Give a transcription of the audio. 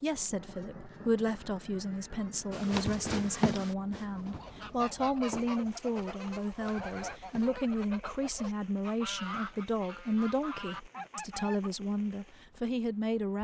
"Yes," said Philip, who had left off using his pencil and was resting his head on one hand, while Tom was leaning forward on both elbows and looking with increasing admiration at the dog and the donkey, to Tulliver's wonder, for he had made a